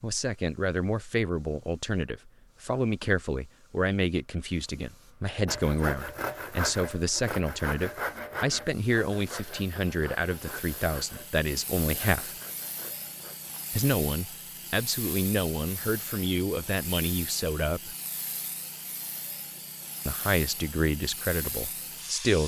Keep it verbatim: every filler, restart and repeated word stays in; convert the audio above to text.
A second, rather more favorable alternative. Follow me carefully, or I may get confused again. My head's going round. And so for the second alternative, I spent here only fifteen hundred out of the three thousand. That is, only half. Has no one, absolutely no one, heard from you of that money you sewed up? The highest degree discreditable. Still,